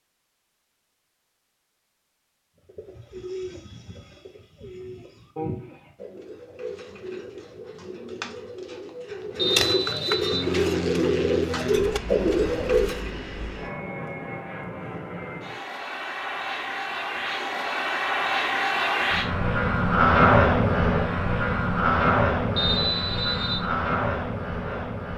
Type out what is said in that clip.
(no speech)